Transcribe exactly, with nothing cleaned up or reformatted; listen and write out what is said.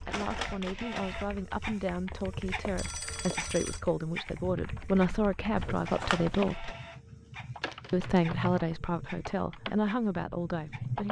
At last one evening I was driving up and down Torquay Terrace, as the street was called in which they boarded, when I saw a cab drive up to their door. He was staying at Halliday's private hotel, and I hung about all day. But